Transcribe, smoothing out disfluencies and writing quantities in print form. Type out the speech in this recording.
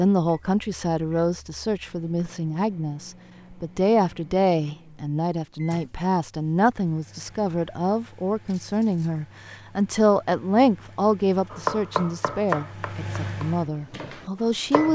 Then the whole countryside arose to search for the missing Agnes, but day after day and night after night passed, and nothing was discovered of or concerning her, until at length all gave up the search in despair, except the mother. Although she was